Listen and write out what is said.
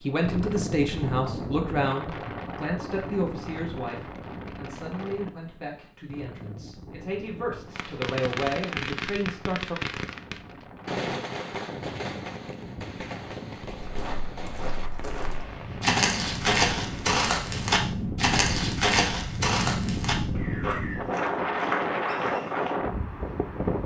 He went into the station house, looked round, glanced at the overseer's wife, and suddenly went back to the entrance. "It's 80 versts to the railway, and the train starts for..."